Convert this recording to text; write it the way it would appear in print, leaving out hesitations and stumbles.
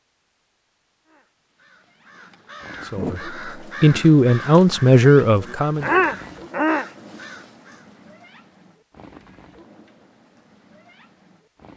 Silver. Into an ounce measure of common...